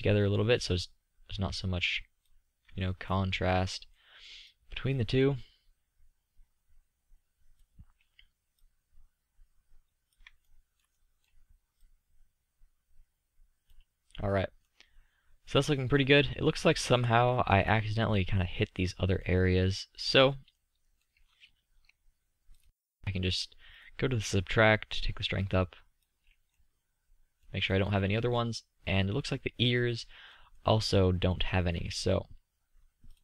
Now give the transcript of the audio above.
together a little bit, so there's not so much, you know, contrast between the two. Alright, so that's looking pretty good. It looks like somehow I accidentally kind of hit these other areas, so I can just go to the subtract, take the strength up, make sure I don't have any other ones, and it looks like the ears also don't have any, so